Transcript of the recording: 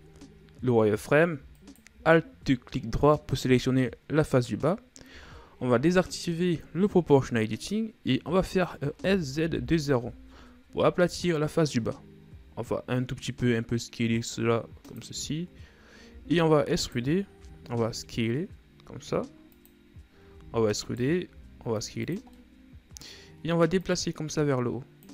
le wireframe, Alt clic droit pour sélectionner la face du bas. On va désactiver le Proportional Editing et on va faire SZ20 pour aplatir la face du bas. On va un tout petit peu scaler cela comme ceci. Et on va extruder, on va scaler comme ça. On va extruder, on va scaler. Et on va déplacer comme ça vers le haut.